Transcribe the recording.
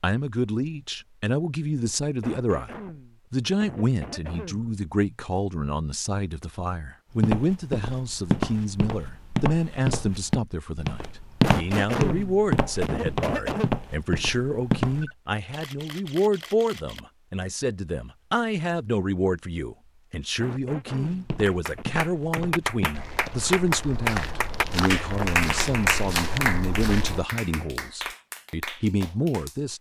I am a good leech, and I will give you the sight of the other eye." The giant went, and he drew the great cauldron on the side of the fire. When they went to the house of the king's miller, the man asked them to stop there for the night. "Ye now the reward," said the head bard. "And for sure, O king, I had no reward for them. And I said to them, I have no reward for you. And surely, O king, there was a caterwauling between them." The servants went out, and when Carl and his son saw them coming, they went into the hiding holes. He made more this